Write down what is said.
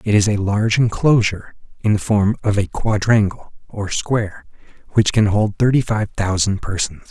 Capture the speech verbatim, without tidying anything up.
It is a large enclosure in the form of a quadrangle or square, which can hold thirty-five thousand persons.